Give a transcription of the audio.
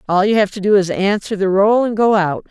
All you have to do is answer the roll and go out.